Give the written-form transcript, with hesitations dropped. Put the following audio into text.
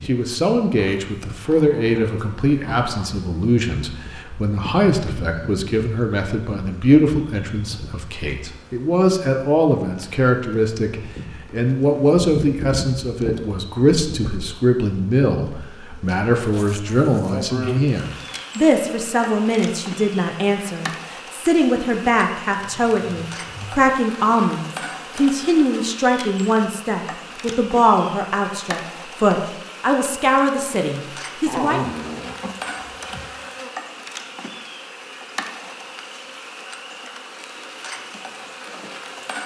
He was so engaged with the further aid of a complete absence of illusions when the highest effect was given her method by the beautiful entrance of Kate. It was, at all events, characteristic, and what was of the essence of it was grist to his scribbling mill, matter for his journalizing hand. This for several minutes she did not answer, sitting with her back half toward me, cracking almonds, continually striking one step with the ball of her outstretched foot. I will scour the city. He's right.